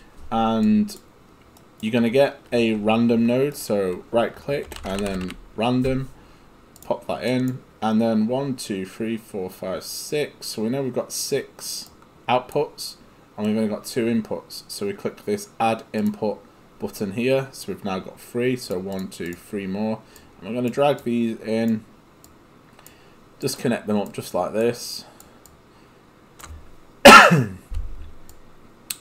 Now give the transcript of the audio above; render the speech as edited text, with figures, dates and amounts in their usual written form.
and you're going to get a random node. So right click and then random, pop that in, and then 1, 2, 3, 4, 5, 6. So we know we've got 6 outputs and we've only got 2 inputs. So we click this add input button here. So we've now got 3. So 1, 2, 3 more. And we're going to drag these in, just connect them up just like this.